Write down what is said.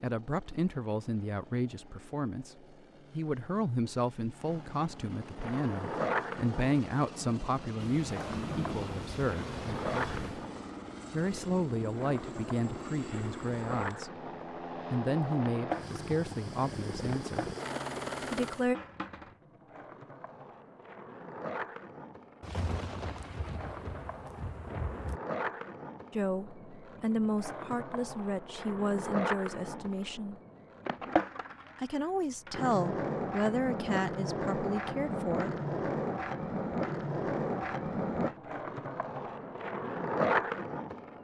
At abrupt intervals in the outrageous performance, he would hurl himself in full costume at the piano and bang out some popular music equally absurd and appropriate. Very slowly a light began to creep in his gray eyes, and then he made the scarcely obvious answer. He declared, Joe, and the most heartless wretch he was in Joe's estimation. I can always tell whether a cat is properly cared for.